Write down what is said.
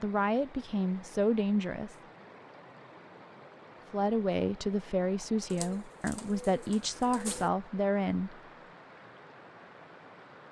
The riot became so dangerous, fled away to the fairy Susio, was that each saw herself therein.